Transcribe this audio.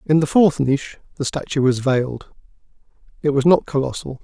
In the fourth niche, the statue was veiled. It was not colossal,